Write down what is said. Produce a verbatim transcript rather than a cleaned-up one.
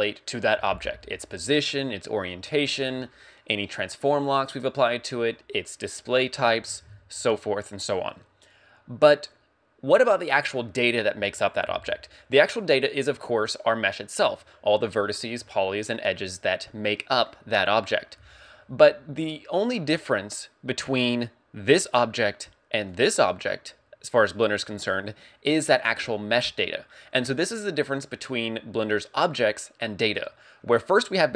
relate to that object, its position, its orientation, any transform locks we've applied to it, its display types, so forth and so on. But what about the actual data that makes up that object? The actual data is, of course, our mesh itself, all the vertices, polys, and edges that make up that object. But the only difference between this object and this object, as far as Blender is concerned, is that actual mesh data. And so this is the difference between Blender's objects and data, where first we have